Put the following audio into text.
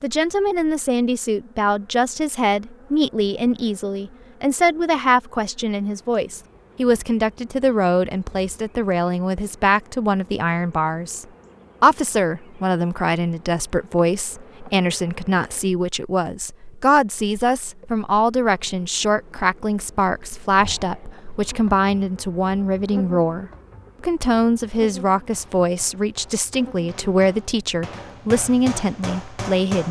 The gentleman in the sandy suit bowed just his head, neatly and easily, and said with a half-question in his voice. He was conducted to the road and placed at the railing with his back to one of the iron bars. "Officer!" one of them cried in a desperate voice. Anderson could not see which it was. "God sees us!" From all directions short crackling sparks flashed up, which combined into one riveting roar. The broken tones of his raucous voice reached distinctly to where the teacher, listening intently, lay hidden.